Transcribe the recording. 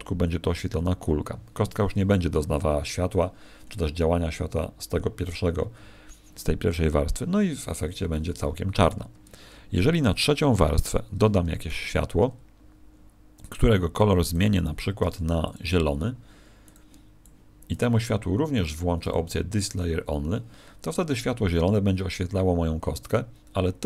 będzie to oświetlona kulka. Kostka już nie będzie doznawała światła, czy też działania światła z tej pierwszej warstwy, no i w efekcie będzie całkiem czarna. Jeżeli na trzecią warstwę dodam jakieś światło, którego kolor zmienię na przykład na zielony i temu światłu również włączę opcję This Layer Only, to wtedy światło zielone będzie oświetlało moją kostkę, ale